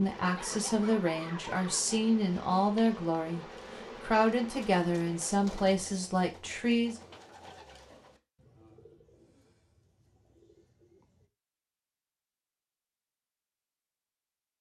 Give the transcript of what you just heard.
The axes of the range are seen in all their glory, crowded together in some places like trees.